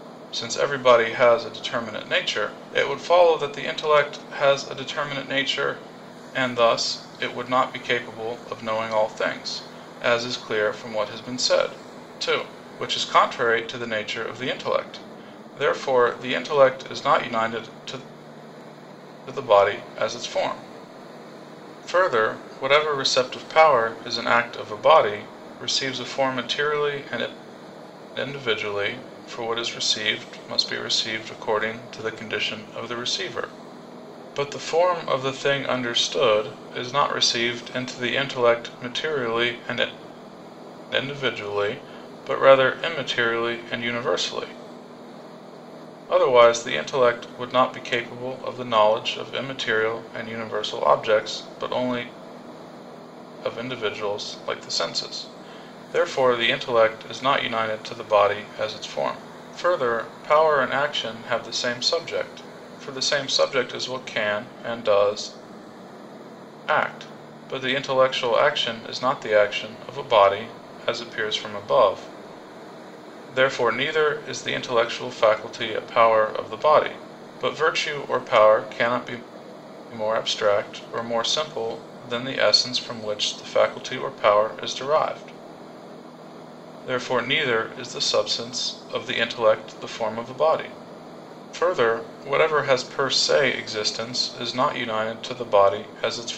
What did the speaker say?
Since everybody has a determinate nature, it would follow that the intellect has a determinate nature, and thus it would not be capable of knowing all things, as is clear from what has been said. 2. Which is contrary to the nature of the intellect. Therefore the intellect is not united to the body as its form. Further, whatever receptive power is an act of a body receives a form materially and individually, for what is received must be received according to the condition of the receiver. But the form of the thing understood is not received into the intellect materially and individually, but rather immaterially and universally. Otherwise, the intellect would not be capable of the knowledge of immaterial and universal objects, but only of individuals like the senses. Therefore, the intellect is not united to the body as its form. Further, power and action have the same subject, for the same subject is what can and does act. But the intellectual action is not the action of a body, as appears from above. Therefore, neither is the intellectual faculty a power of the body. But virtue or power cannot be more abstract or more simple than the essence from which the faculty or power is derived. Therefore, neither is the substance of the intellect the form of a body. Further, whatever has per se existence is not united to the body as its